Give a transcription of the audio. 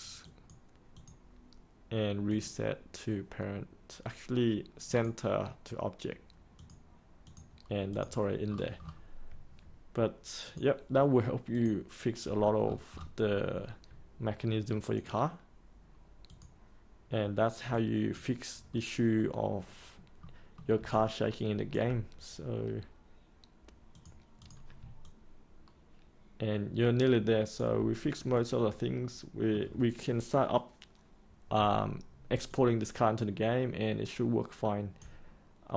and reset to parent, actually center to object, and that's already in there. But yep, that will help you fix a lot of the mechanism for your car, and that's how you fix the issue of your car shaking in the game. So, and you're nearly there. So we fixed most of the things. We can start up exporting this car into the game, and it should work fine.